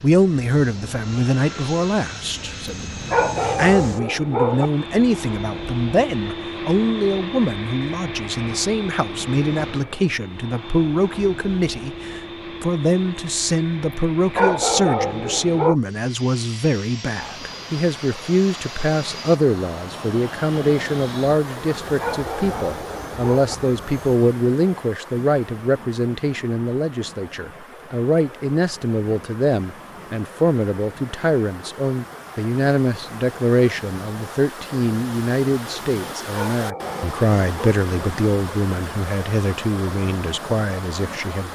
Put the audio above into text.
"We only heard of the family the night before last," said the boy, "and we shouldn't have known anything about them then. Only a woman who lodges in the same house made an application to the parochial committee for them to send the parochial surgeon to see a woman as was very bad. He has refused to pass other laws for the accommodation of large districts of people, unless those people would relinquish the right of representation in the legislature, a right inestimable to them and formidable to tyrants on the unanimous declaration of the 13 United States of America," and cried bitterly. But the old woman, who had hitherto remained as quiet as if she had